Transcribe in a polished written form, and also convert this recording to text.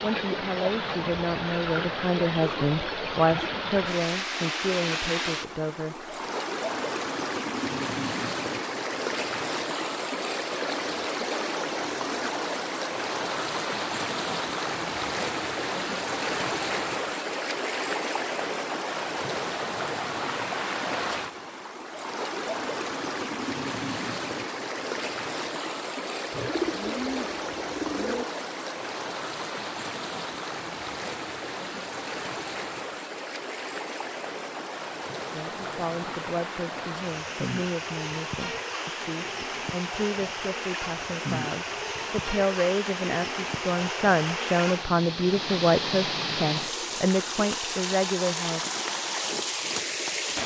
When to Calais, she did not know where to find her husband. Whilst Chauvelin, concealing the papers at Dover, would fall into the bloodthirsty hands that knew of no movement to cease, and through the swiftly passing clouds the pale rays of an after-storm sun shone upon the beautiful white coast of Kent and the quaint irregular house